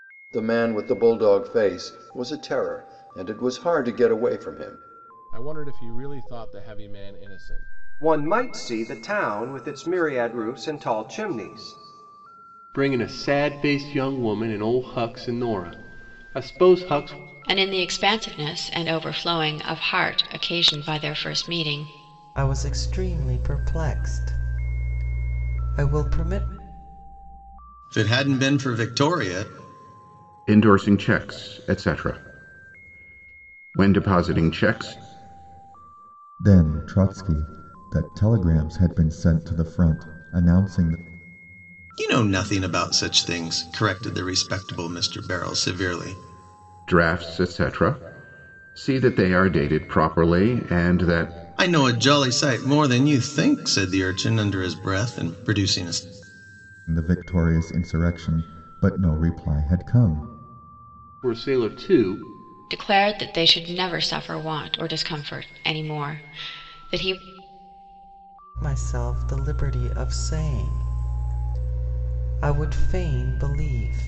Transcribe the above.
The man with the bulldog face was a terror, and it was hard to get away from him. I wondered if he really thought the heavy man innocent. One might see the town with its myriad roofs and tall chimneys, bringing a sad-faced young woman and old Hucks and Nora. I suppose Hucks... And in the expansiveness and overflowing of heart occasioned by their first meeting, I was extremely perplexed. I will permit... If it hadn't been for Victoria... Endorsing checks, etc. When depositing checks... Then Trotsky, that telegrams had been sent to the front, announcing that... You know nothing about such things, corrected the respectable Mr. Barrow severely. Drafts, etc. See that they are dated properly, and that... I know a jolly sight more than you think, said the urchin under his breath, and producing a... The victorious insurrection, but no reply had come. For Sailor 2... declared that they should never suffer want or discomfort any more, that he... myself the liberty of saying, I would fain believe